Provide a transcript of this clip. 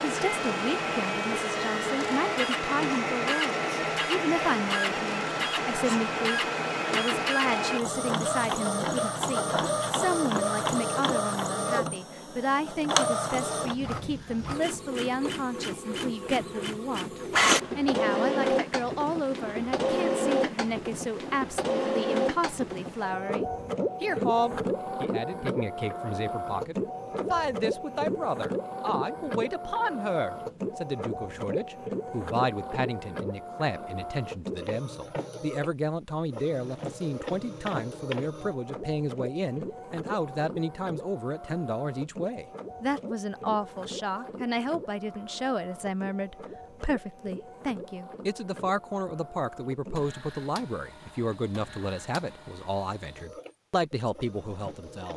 He's just a weak point, Mrs. Johnson, and I wouldn't pawn him for worlds, even if I married him, I said meekly. I was glad she was sitting beside him and couldn't see. Some women like to make other women unhappy, but I think it is best for you to keep them blissfully unconscious until you get what you want. Anyhow, I like that girl all over, and I can't see that her neck is so absolutely, impossibly flowery. Here, Hog, he added, taking a cake from his apron pocket. Divide this with thy brother. I will wait upon her, said the Duke of Shoreditch, who vied with Paddington and Nick Clamp in attention to the damsel. The ever-gallant Tommy Dare left the scene 20 times for the mere privilege of paying his way in, and out that many times over at $10 each way. That was an awful shock, and I hope I didn't show it as I murmured, "Perfectly, thank you." "It's at the far corner of the park that we propose to put the library, if you are good enough to let us have it," was all I ventured. "I'd like to help people who help themselves."